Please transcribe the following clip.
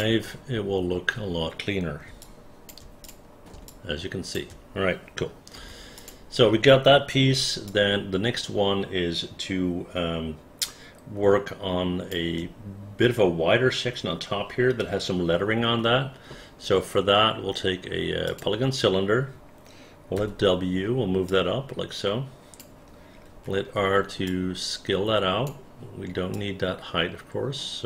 it will look a lot cleaner, as you can see. All right, cool. So we got that piece. Then the next one is to work on a bit of a wider section on top here that has some lettering on that. So for that, we'll take a polygon cylinder. We'll hit W, we'll move that up like so. We'll hit R to scale that out. We don't need that height, of course.